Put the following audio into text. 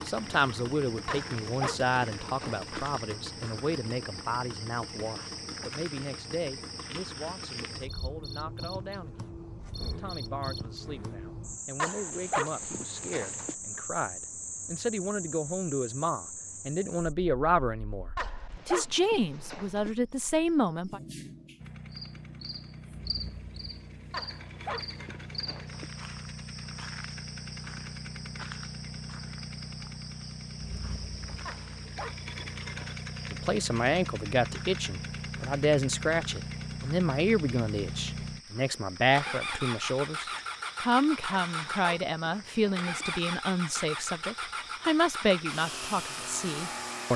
Sometimes the widow would take me one side and talk about Providence in a way to make a body's mouth water. But maybe next day, Miss Watson would take hold and knock it all down again. Tommy Barnes was asleep now, and when they wake him up, he was scared and cried, and said he wanted to go home to his ma, and didn't want to be a robber anymore. "'Tis James," was uttered at the same moment by... The place on my ankle that got to itching, but I dassn't scratch it, and then my ear begun to itch, and next my back right between my shoulders. "Come, come," cried Emma, feeling this to be an unsafe subject. "I must beg you not to talk of the sea.